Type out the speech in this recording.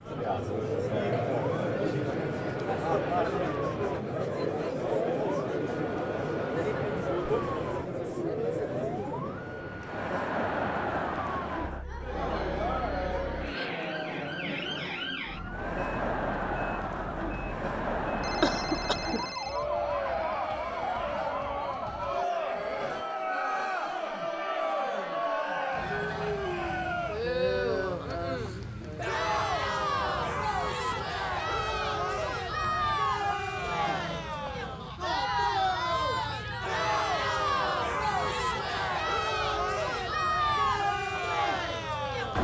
(no speech)